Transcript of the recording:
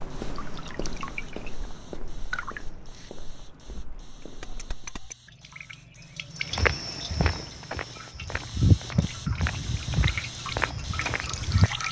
(no speech)